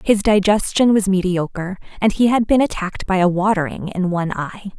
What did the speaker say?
His digestion was mediocre, and he had been attacked by a watering in one eye.